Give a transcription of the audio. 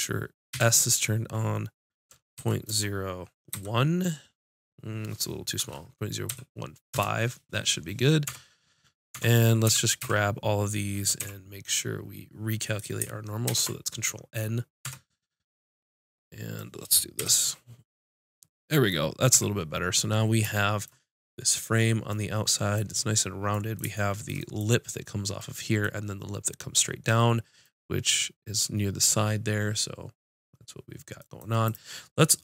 sure S is turned on 0.01. It's a little too small. 0.015. That should be good. And let's just grab all of these and make sure we recalculate our normals. So that's Control N. And let's do this. There we go. That's a little bit better. So now we have this frame on the outside. It's nice and rounded. We have the lip that comes off of here and then the lip that comes straight down, which is near the side there. So that's what we've got going on. Let's